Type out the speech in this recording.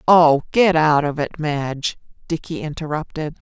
"Oh, get out of it, Madge," Dickie interrupted.